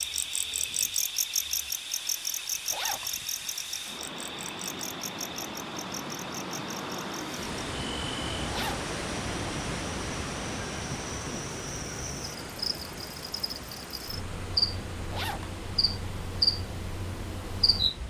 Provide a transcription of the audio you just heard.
(no speech)